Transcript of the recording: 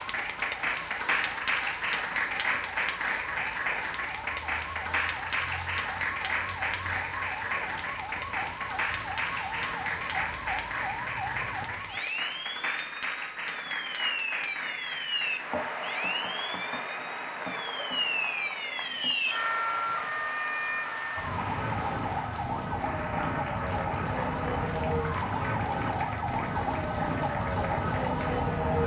(no speech)